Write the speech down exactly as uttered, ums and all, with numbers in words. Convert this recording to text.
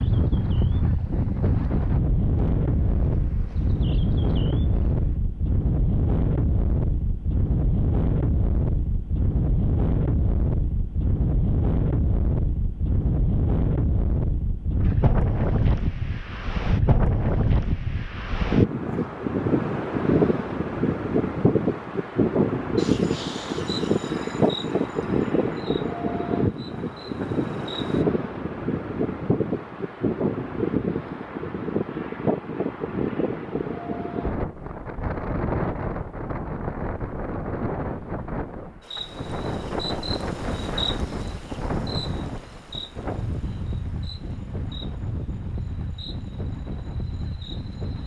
(no speech)